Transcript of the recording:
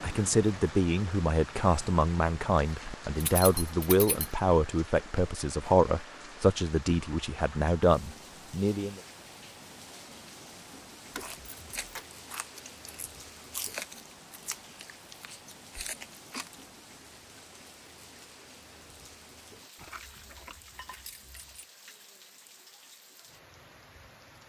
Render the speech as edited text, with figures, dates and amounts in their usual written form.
I considered the being whom I had cast among mankind, and endowed with the will and power to effect purposes of horror, such as the deed which he had now done, nearly in the...